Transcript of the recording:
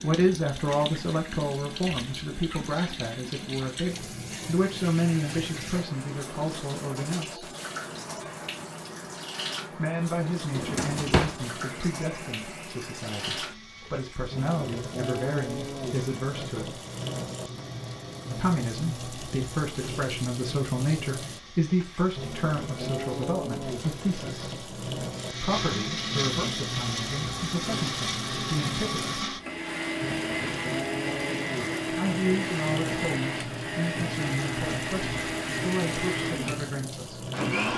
What is, after all, this electoral reform, which the people grasp at as if it were a fable, and which so many ambitious persons either call for or denounce? Man, by his nature and existence, is predestined to society, but his personality, ever varying, is adverse to it. Communism, the first expression of the social nature, is the first term of social development, the thesis. Property, the reverse of communism, is the second term, the antithesis. I believe in all its fullness, and concerning the important question, the life which has ever grants us.